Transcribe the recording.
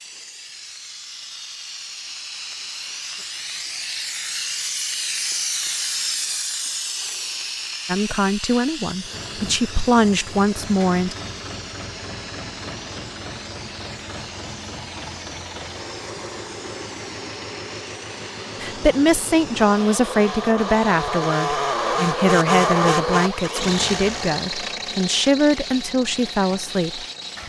Unkind to anyone, and she plunged once more into But Miss St. John was afraid to go to bed afterward, and hid her head under the blankets when she did go, and shivered until she fell asleep.